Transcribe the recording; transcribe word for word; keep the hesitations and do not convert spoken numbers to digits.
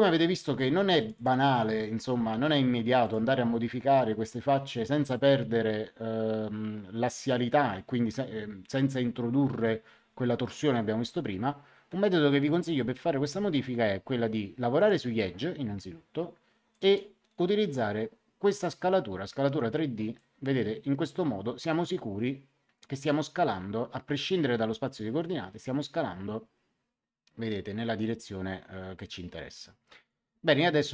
Come avete visto che non è banale, insomma, non è immediato andare a modificare queste facce senza perdere ehm, l'assialità e quindi se eh, senza introdurre quella torsione che abbiamo visto prima. Un metodo che vi consiglio per fare questa modifica è quella di lavorare sugli edge, innanzitutto, e utilizzare questa scalatura, scalatura tre D. Vedete, in questo modo siamo sicuri che stiamo scalando, a prescindere dallo spazio di coordinate, stiamo scalando, vedete, nella direzione eh, che ci interessa. Bene, adesso